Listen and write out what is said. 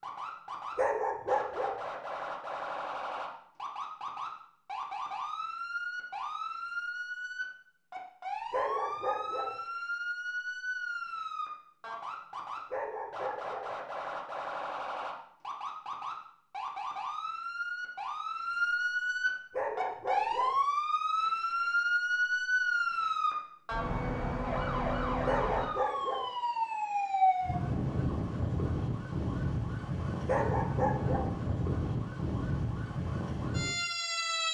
(no speech)